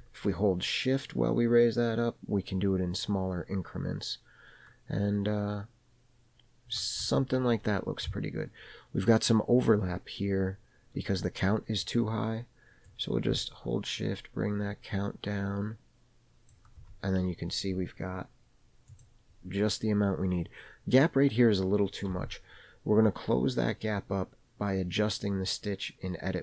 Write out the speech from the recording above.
If we hold shift while we raise that up, we can do it in smaller increments. And something like that looks pretty good. We've got some overlap here because the count is too high. So we'll just hold shift, bring that count down, and then you can see we've got just the amount we need. Gap right here is a little too much. We're going to close that gap up by adjusting the stitch in Edit